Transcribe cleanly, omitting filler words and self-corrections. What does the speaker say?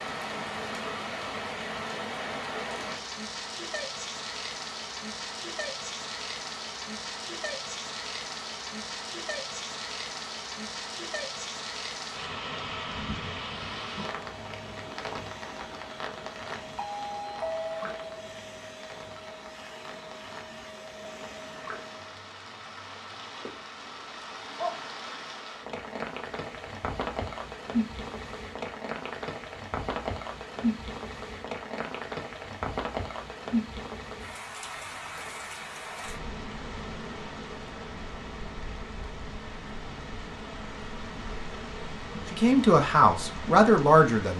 She came to a house rather larger than